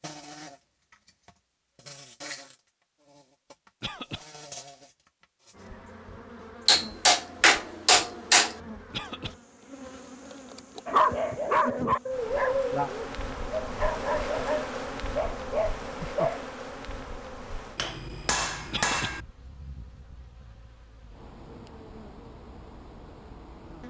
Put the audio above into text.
(no speech)